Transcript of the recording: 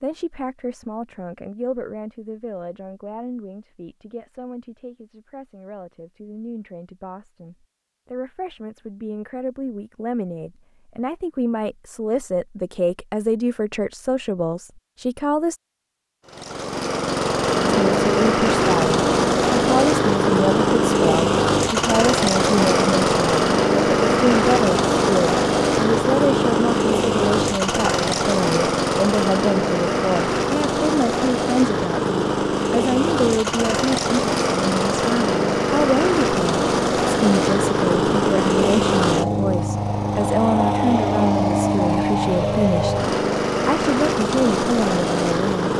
Then she packed her small trunk, and Gilbert ran to the village on gladdened winged feet to get someone to take his depressing relative to the noon train to Boston. The refreshments would be incredibly weak lemonade, and I think we might solicit the cake as they do for church sociables. She called this